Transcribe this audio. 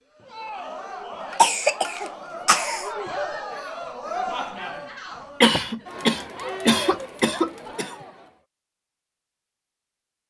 (no speech)